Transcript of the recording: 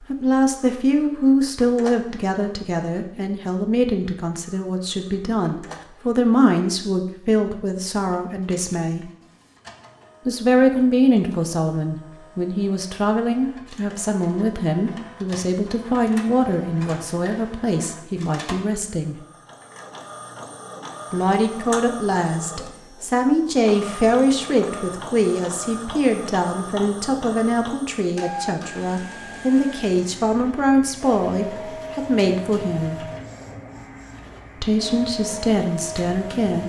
At last the few who still lived gathered together and held a meeting to consider what should be done, for their minds were filled with sorrow and dismay. It was very convenient for Solomon, when he was traveling, to have someone with him who was able to find water in whatsoever place he might be resting. Mighty cold at last. Sammy Jay fairly shrieked with glee as he peered down from the top of an apple tree at Chatterer in the cage Farmer Brown's boy had made for him. Temptation to stand and stand again.